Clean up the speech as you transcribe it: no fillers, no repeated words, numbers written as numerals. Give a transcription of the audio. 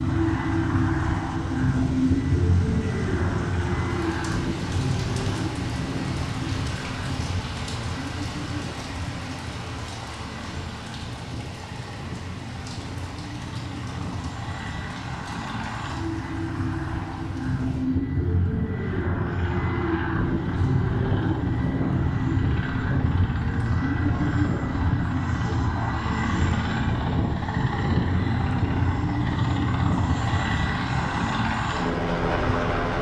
(no speech)